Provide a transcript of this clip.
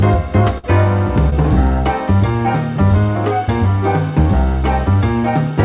(no speech)